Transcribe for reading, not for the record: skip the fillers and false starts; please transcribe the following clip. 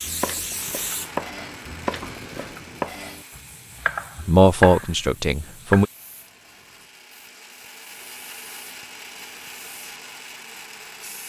More fort constructing. From